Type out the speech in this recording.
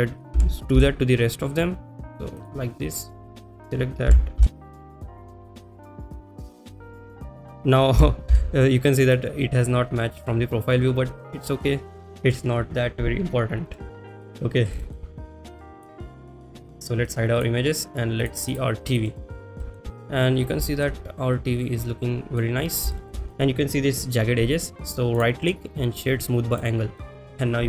let's do that to the rest of them. So like this, select that. Now you can see that it has not matched from the profile view, but it's okay, it's not that very important. Okay, so let's hide our images and let's see our TV, and you can see that our TV is looking very nice, and you can see this jagged edges. So right click and shade smooth by angle, and now you